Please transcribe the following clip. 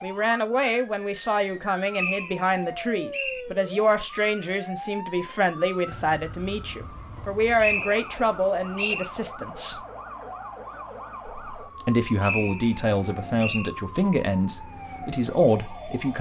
We ran away when we saw you coming and hid behind the trees. But as you are strangers and seem to be friendly, we decided to meet you. For we are in great trouble and need assistance. And if you have all the details of 1,000 at your finger ends, it is odd if you